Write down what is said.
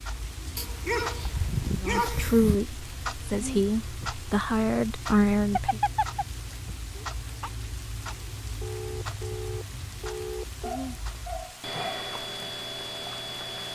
Truly, says he, the hard iron pit.